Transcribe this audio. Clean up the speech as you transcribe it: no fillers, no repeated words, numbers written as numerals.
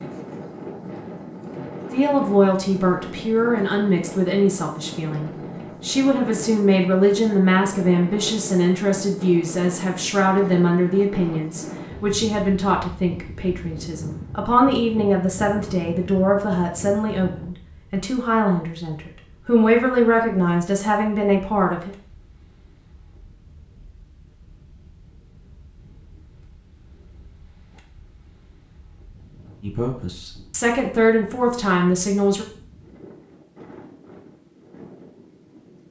The ale of loyalty burnt pure and unmixed with any selfish feeling. She would have as soon made religion the mask of ambitious and interested views as have shrouded them under the opinions which she had been taught to think patriotism. Upon the evening of the 7th day the door of the hut suddenly opened, and 2 Highlanders entered, whom Waverley recognised as having been a part of purpose. Second, third, and fourth time the signal was